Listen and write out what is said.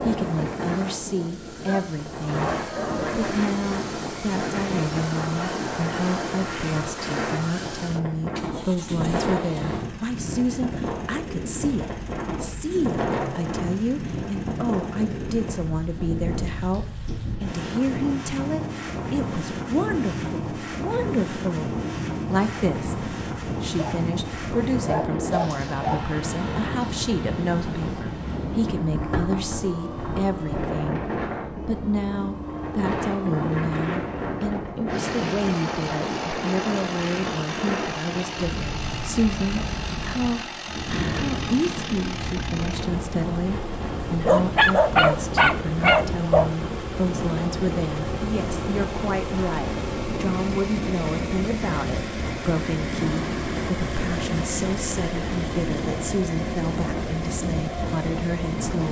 He can make others see everything. But now that's all over, Mamma, and how I've blessed you for not telling me those lines were there. Why, Susan, I could see it. See it, I tell you. And oh, I did so want to be there to help. And to hear him tell it, it was wonderful, wonderful. Like this, she finished, producing from somewhere about her person a half sheet of notepaper. He can make others see everything. But now that's all over now. And it was the way you did it. Never a word or a hint that I was different. Susan, how easy, she finished unsteadily. And how I've blessed you for not telling me those lines were there. Yes, you're quite right. John wouldn't know a thing about it, broke in Keith, with a passion so sudden and bitter that Susan fell back in dismay, nodded her head slowly.